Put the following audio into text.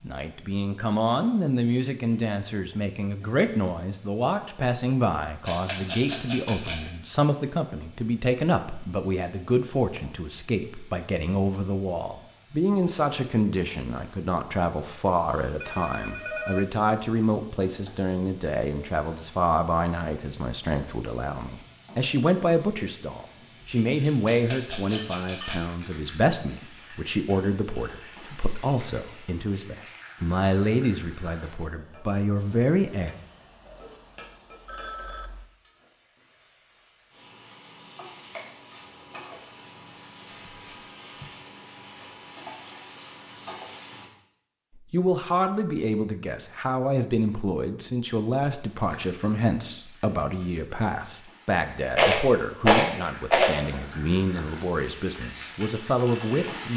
Night being come on, and the music and dancers making a great noise, the watch passing by caused the gate to be opened and some of the company to be taken up, but we had the good fortune to escape by getting over the wall. Being in such a condition I could not travel far at a time, I retired to remote places during the day, and traveled as far by night as my strength would allow me. As she went by a butcher's stall, she made him weigh her 25 pounds of his best meat, which she ordered the porter to put also into his bag. "My ladies," replied the porter, "by your very air." You will hardly be able to guess how I have been employed since your last departure from hence, about a year past. Bagdad, the porter, who, notwithstanding his mean and laborious business, was a fellow of wit,